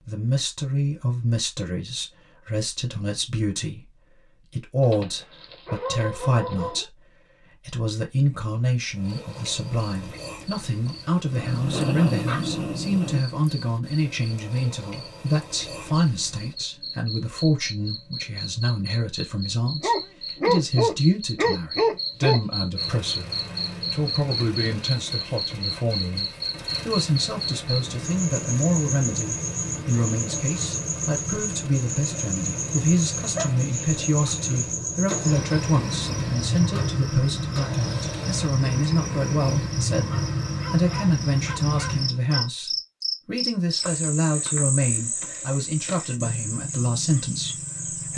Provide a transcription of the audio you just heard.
The mystery of mysteries rested on its beauty. It awed, but terrified not. It was the incarnation of the sublime. Nothing out of the house or in the house seemed to have undergone any change in the interval. That fine estate, and with the fortune which he has now inherited from his aunt, it is his duty to marry. Dim and oppressive. It will probably be intensely hot in the forenoon. He was himself disposed to think that the moral remedy, in Romayne's case, might prove to be the best remedy. With his customary impetuosity, he wrote the letter at once, and sent it to the post that night. "Mr. Romayne is not quite well," he said, "and I cannot venture to ask him to the house." Reading this letter aloud to Romayne, I was interrupted by him at the last sentence.